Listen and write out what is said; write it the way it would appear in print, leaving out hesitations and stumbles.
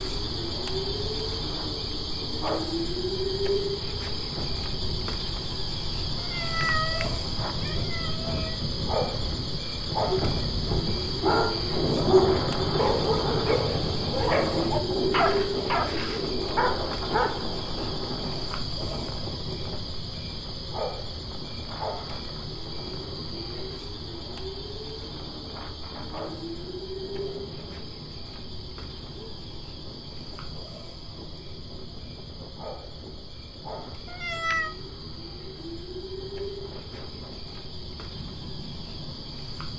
(no speech)